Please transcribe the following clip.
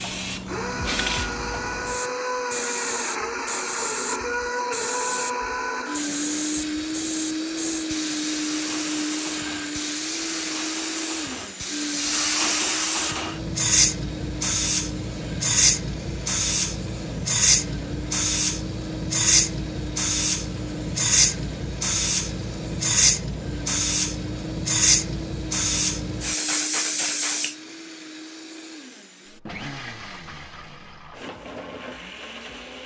(no speech)